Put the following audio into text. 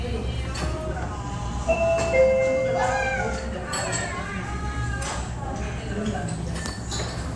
(no speech)